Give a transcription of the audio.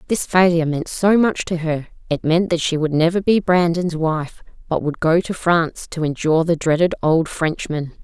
This failure meant so much to her. It meant that she would never be Brandon's wife, but would go to France to endure the dreaded old Frenchman.